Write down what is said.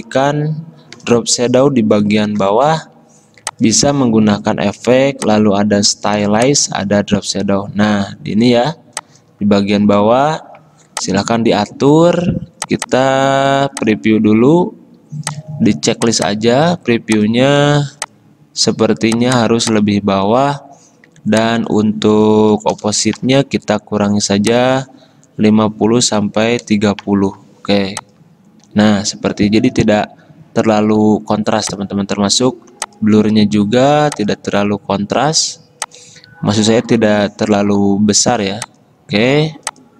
drop shadow di bagian bawah, bisa menggunakan efek, lalu ada stylize, ada drop shadow. Nah, ini ya di bagian bawah, silahkan diatur. Kita preview dulu, di checklist aja previewnya, sepertinya harus lebih bawah, dan untuk opposite-nya kita kurangi saja 50 sampai 30. Oke. Nah, seperti jadi tidak terlalu kontras teman-teman, termasuk blurnya juga tidak terlalu kontras, maksud saya tidak terlalu besar ya. Oke,